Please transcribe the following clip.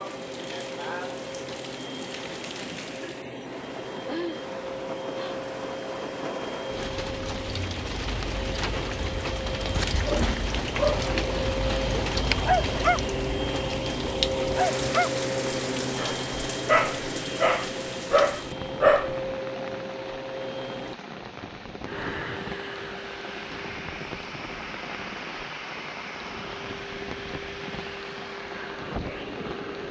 (no speech)